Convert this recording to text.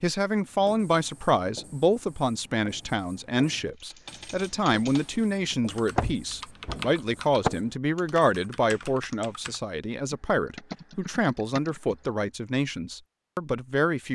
his having fallen by surprise both upon Spanish towns and ships, at a time when the two nations were at peace, rightly caused him to be regarded by a portion of society as a pirate who tramples underfoot the rights of nations. But very few